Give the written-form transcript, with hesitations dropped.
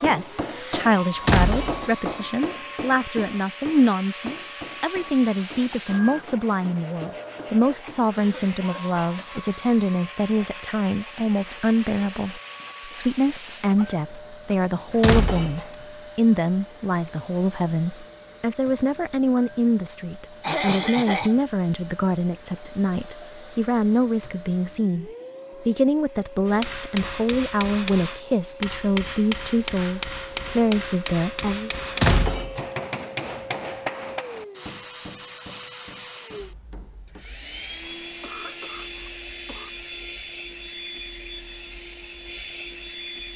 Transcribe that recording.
Yes, childish prattle, repetitions, laughter at nothing, nonsense, everything that is deepest and most sublime in the world. The most sovereign symptom of love is a tenderness that is at times almost unbearable. Sweetness and depth, they are the whole of woman. In them lies the whole of heaven. As there was never anyone in the street, and as Marius never entered the garden except at night, he ran no risk of being seen. Beginning with that blessed and holy hour when a kiss betrothed these two souls, Marius was there and...